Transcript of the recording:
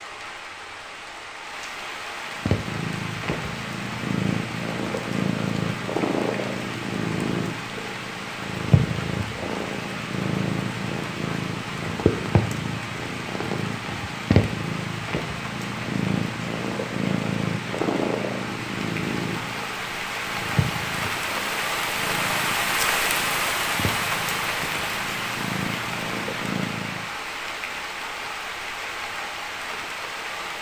(no speech)